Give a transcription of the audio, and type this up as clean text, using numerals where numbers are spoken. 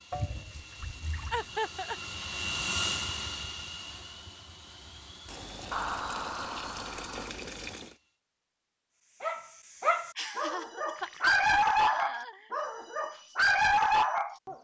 (no speech)